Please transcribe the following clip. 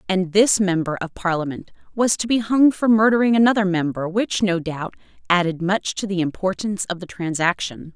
and this member of Parliament was to be hung for murdering another member, which, no doubt, added much to the importance of the transaction.